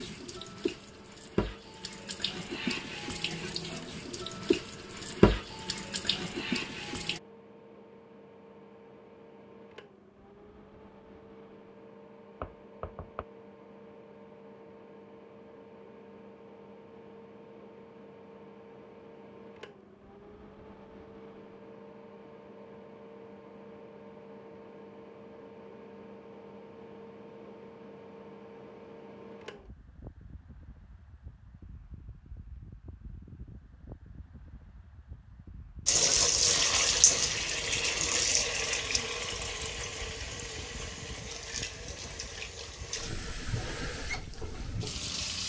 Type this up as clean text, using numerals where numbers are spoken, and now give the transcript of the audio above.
(no speech)